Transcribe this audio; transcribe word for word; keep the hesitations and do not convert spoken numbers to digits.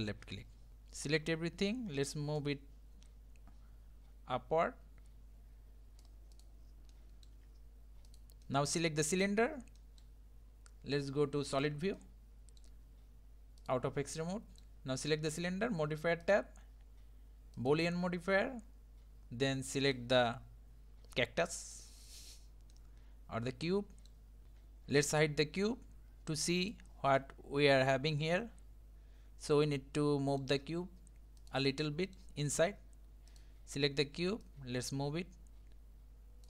left click, select everything. Let's move it upward. Now select the cylinder. Let's go to solid view, out of X-ray mode. Now select the cylinder, modifier tab, Boolean modifier, then select the cactus or the cube. Let's hide the cube to see what we are having here. So we need to move the cube a little bit inside. Select the cube, let's move it